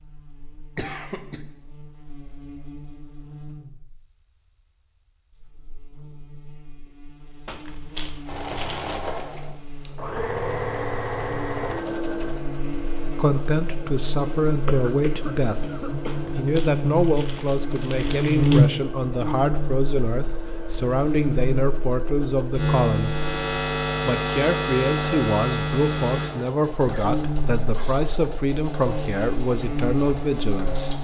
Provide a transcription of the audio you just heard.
Content to suffer and to await death. He knew that no wolf claws could make any impression on the hard frozen earth surrounding the inner portals of the colony. But carefree as he was, Blue Fox never forgot that the price of freedom from care was eternal vigilance.